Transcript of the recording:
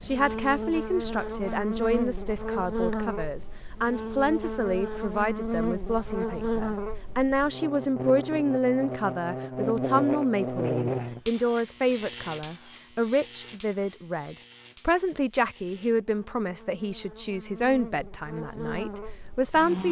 She had carefully constructed and joined the stiff cardboard covers, and plentifully provided them with blotting paper. And now she was embroidering the linen cover with autumnal maple leaves in Dora's favourite colour, a rich, vivid red. Presently Jackie, who had been promised that he should choose his own bedtime that night, was found to be